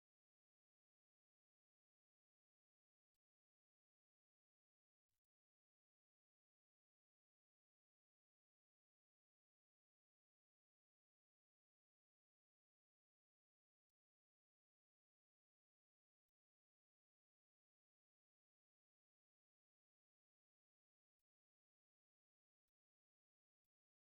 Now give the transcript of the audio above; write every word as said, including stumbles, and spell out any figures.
(no speech)